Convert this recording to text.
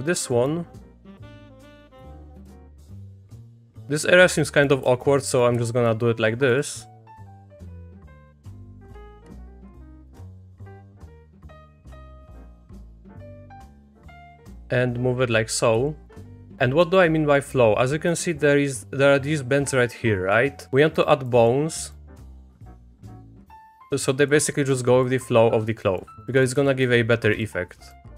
This one. This area seems kind of awkward, so I'm just gonna do it like this. And move it like so. And what do I mean by flow? As you can see, there are these bends right here, right? We want to add bones. So they basically just go with the flow of the cloth, because it's gonna give a better effect.